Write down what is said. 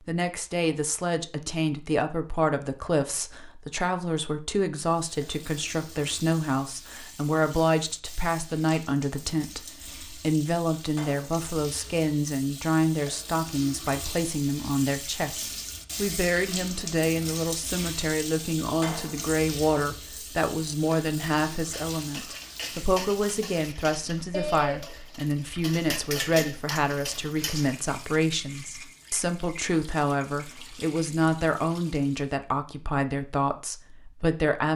The next day, the sledge attained the upper part of the cliffs. The travelers were too exhausted to construct their snow house and were obliged to pass the night under the tent, enveloped in their buffalo skins and drying their stockings by placing them on their chests. We buried him today in the little cemetery looking onto the gray water that was more than half his element. The poker was again thrust into the fire, and in a few minutes was ready for Hatteras to recommence operations. Simple truth, however, it was not their own danger that occupied their thoughts, but their